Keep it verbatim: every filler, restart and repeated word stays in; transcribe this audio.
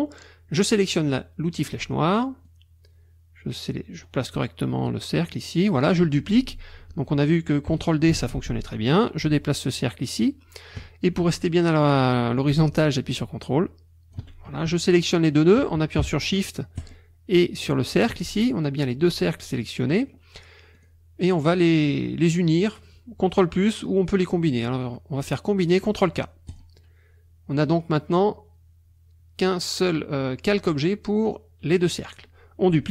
Je sélectionne l'outil flèche noire, je, je place correctement le cercle ici, voilà, je le duplique. Donc on a vu que contrôle D ça fonctionnait très bien, je déplace ce cercle ici, et pour rester bien à l'horizontale, j'appuie sur contrôle. Voilà, je sélectionne les deux nœuds en appuyant sur Shift et sur le cercle ici, on a bien les deux cercles sélectionnés, et on va les, les unir, contrôle plus, ou on peut les combiner. Alors on va faire combiner, contrôle K. On a donc maintenant qu'un seul euh, calque objet pour les deux cercles. On duplique.